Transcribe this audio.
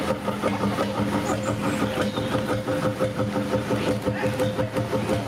(no speech)